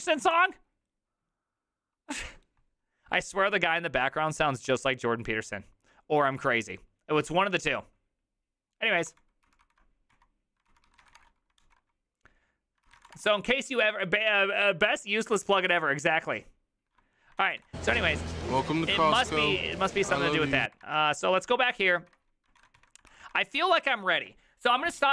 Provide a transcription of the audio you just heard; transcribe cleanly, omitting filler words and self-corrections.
song? I swear the guy in the background sounds just like Jordan Peterson. Or I'm crazy. Oh, it's one of the two. Anyways. So in case you ever... best useless plugin ever. Exactly. All right. So anyways. Welcome to Costco. It must be something to do with that. So let's go back here. I feel like I'm ready. So I'm going to stop.